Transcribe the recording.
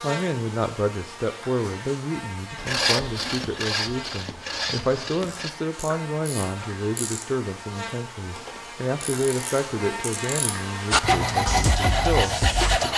My man would not budge a step forward, though Wheaton informed a secret resolution. If I still insisted upon going on to raise a disturbance in the country, and after they had effected it to abandon me in which case I should still.